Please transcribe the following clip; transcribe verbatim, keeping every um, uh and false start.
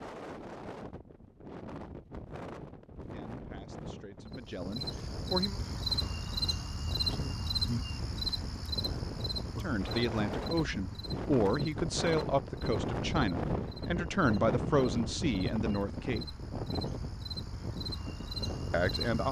Again, past the Straits of Magellan, or he turn to the Atlantic Ocean, or he could sail up the coast of China and return by the Frozen Sea and the North Cape. And